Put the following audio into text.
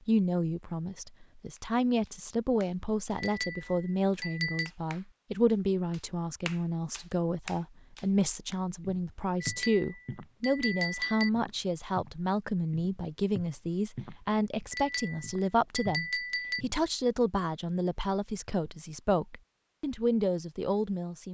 You know you promised. There's time yet to slip away and post that letter before the mail train goes by. It wouldn't be right to ask anyone else to go with her and miss the chance of winning the prize too. Nobody knows how much she has helped Malcolm and me by giving us these and expecting us to live up to them. He touched a little badge on the lapel of his coat as he spoke. The windows of the old mill seemed